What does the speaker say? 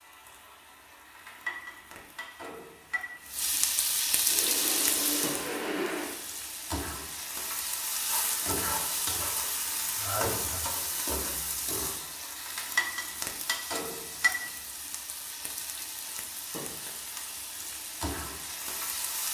(no speech)